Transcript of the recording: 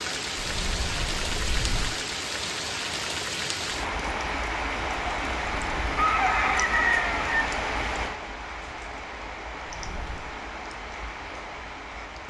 (no speech)